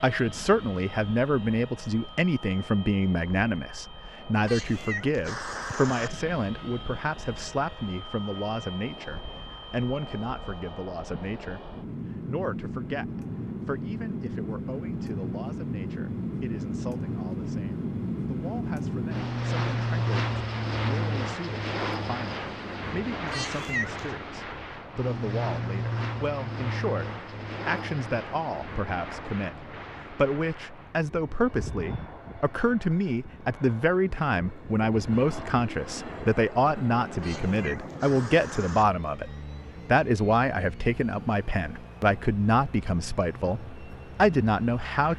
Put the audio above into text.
I should certainly have never been able to do anything from being magnanimous, neither to forgive, for my assailant would perhaps have slapped me from the laws of nature, and one cannot forgive the laws of nature, nor to forget, for even if it were owing to the laws of nature, it is insulting all the same. The wall has for them something tranquilizing, morally soothing, final, maybe even something mysterious, but of the wall later. Well, in short, actions that all, perhaps, commit, but which, as though purposely, occurred to me at the very time when I was most conscious that they ought not to be committed. I will get to the bottom of it. That is why I have taken up my pen. But I could not become spiteful. I did not know how